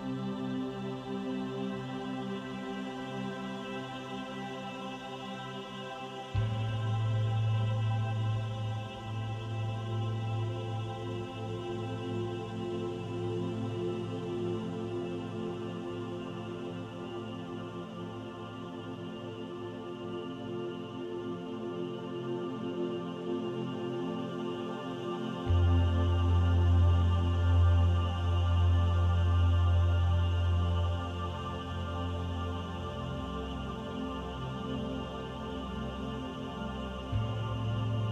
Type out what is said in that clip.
(no speech)